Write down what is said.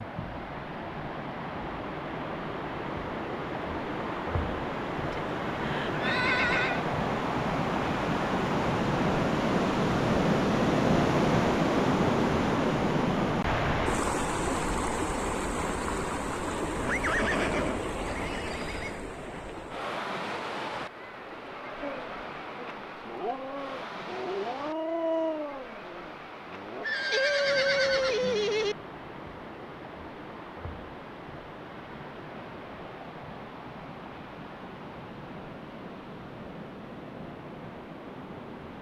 (no speech)